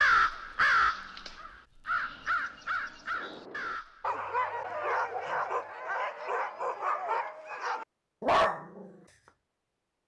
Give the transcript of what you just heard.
(no speech)